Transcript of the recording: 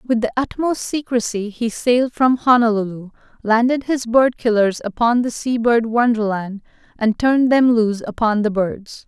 With the utmost secrecy, he sailed from Honolulu, landed his bird killers upon the seabird wonderland, and turned them loose upon the birds.